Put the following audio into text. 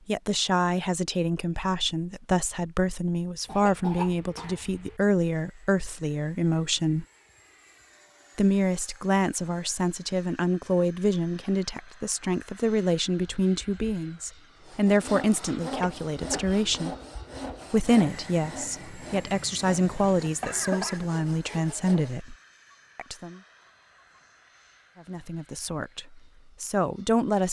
Yet the shy, hesitating compassion that thus had birth in me was far from being able to defeat the earlier, earthlier emotion. The merest glance of our sensitive and uncloyed vision can detect the strength of the relation between two beings, and therefore instantly calculate its duration. Within it, yes, yet exercising qualities that so sublimely transcended it. Them. Have nothing of the sort. So, don't let us